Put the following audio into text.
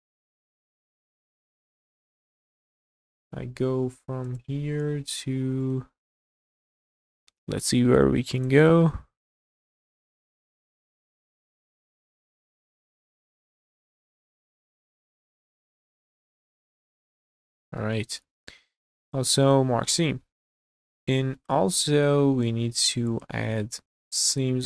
I go from here to, let's see where we can go. All right. Also mark seam. And also we need to add seams